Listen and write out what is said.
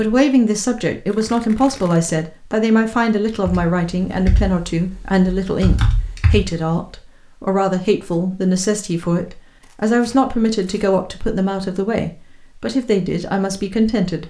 But waiving this subject, it was not impossible, I said, that they might find a little of my writing, and a pen or two, and a little ink. Hated art, or rather hateful, the necessity for it, as I was not permitted to go up to put them out of the way. But if they did, I must be contented.